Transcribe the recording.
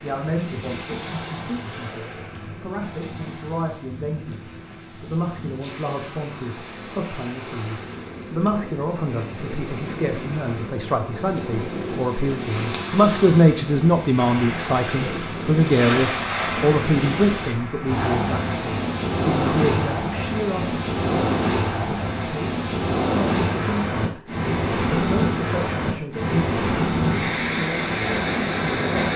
The alimentive wants it, the fish wants it, the thoracic wants variety and dainty, but the muscular wants large quantities of tiny food. The muscular often does it for people he's scarce to know if they strike his fancy or appeal to him. The muscular's nature does not demand the exciting, the gregarious, or the feed and drink things that we call practical. The idea is that of sheer artificial but most of the culture show that